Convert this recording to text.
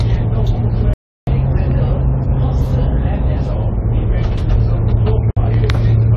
(no speech)